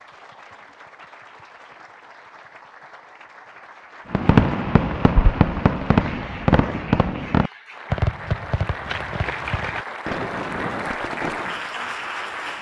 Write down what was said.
(no speech)